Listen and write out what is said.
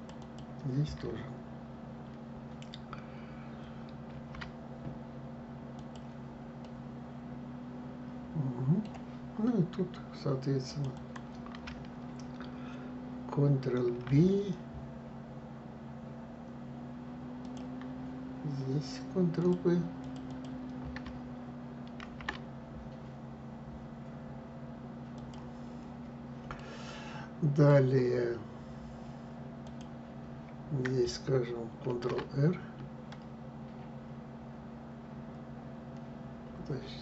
Здесь тоже. Угу. Ну и тут, соответственно, Ctrl-B. Здесь Ctrl-B. Далее здесь, скажем, Ctrl-R. Подождите.